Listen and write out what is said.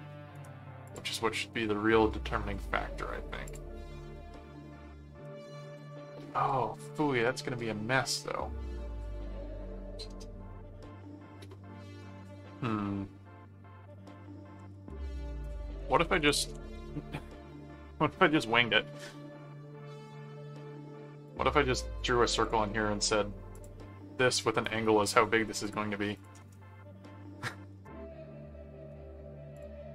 which is what should be the real determining factor, I think. Oh, phooey, that's going to be a mess, though. What if I just... what if I just winged it? What if I just drew a circle in here and said, this with an angle is how big this is going to be?